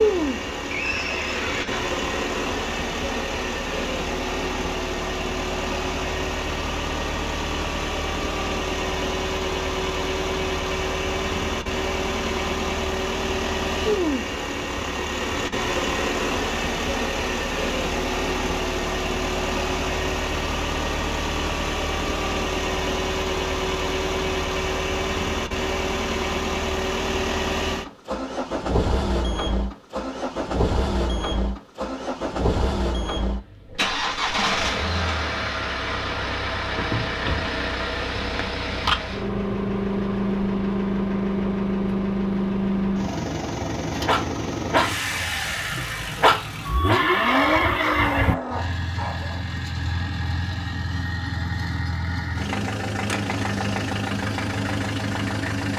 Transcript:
(no speech)